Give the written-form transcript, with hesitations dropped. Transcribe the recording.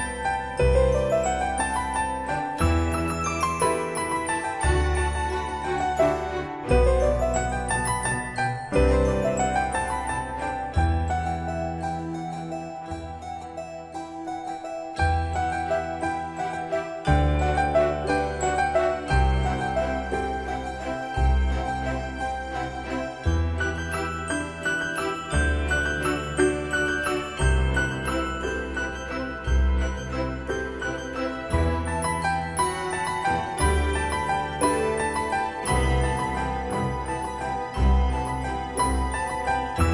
(no speech)